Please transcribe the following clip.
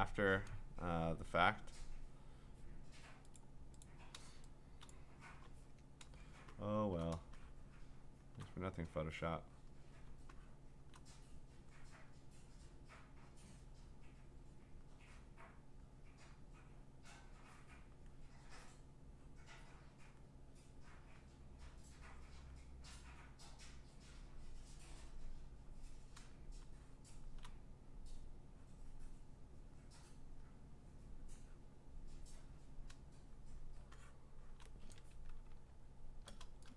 after the fact. Oh well. Thanks for nothing, Photoshop.